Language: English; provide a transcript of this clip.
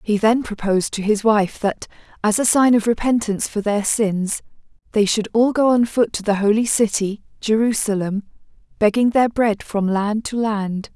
He then proposed to his wife that, as a sign of repentance for their sins, they should all go on foot to the holy city, Jerusalem, begging their bread from land to land.